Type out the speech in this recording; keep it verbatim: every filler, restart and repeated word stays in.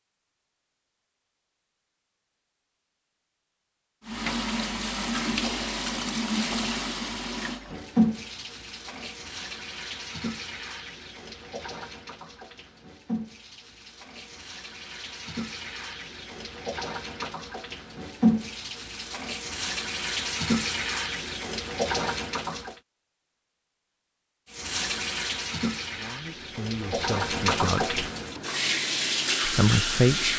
Yourself to judge. Am I fake